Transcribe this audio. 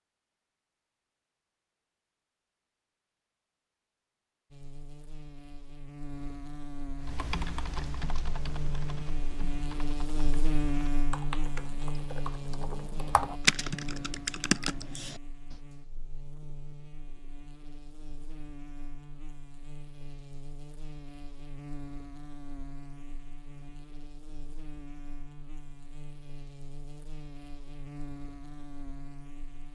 (no speech)